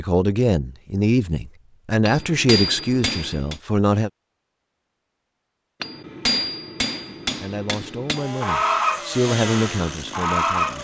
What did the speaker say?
called again in the evening, and after she had excused herself for not having, and I lost all my money, still having the Countess for my partner.